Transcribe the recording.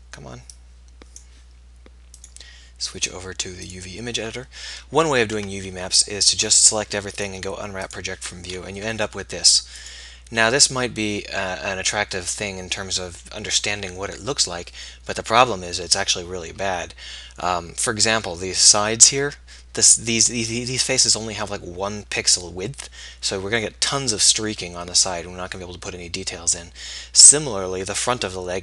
Come on. Switch over to the UV image editor. One way of doing UV maps is to just select everything and go unwrap project from view, and you end up with this. Now this might be an attractive thing in terms of understanding what it looks like, but the problem is it's actually really bad. For example, these sides here, these faces only have like 1 pixel width, so we're going to get tons of streaking on the side and we're not going to be able to put any details in. Similarly, the front of the leg